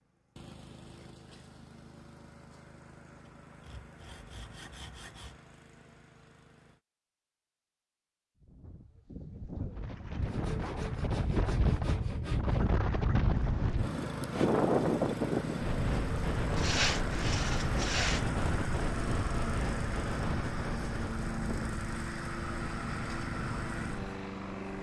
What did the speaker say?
(no speech)